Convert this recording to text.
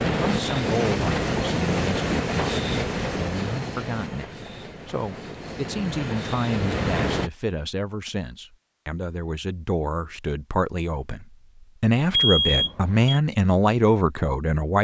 What is some role law enforcement management plays? We haven't forgotten it. So it seems even trying his best to fit us ever since. And there was a door stood partly open. And after a bit, a man in a light overcoat and a white